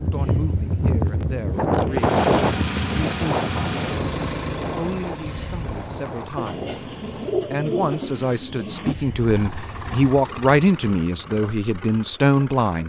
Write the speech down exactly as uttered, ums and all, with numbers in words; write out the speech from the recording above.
on moving here and there on the rig. He seemed fine. Only he stumbled several times. And once, as I stood speaking to him, he walked right into me as though he had been stone blind.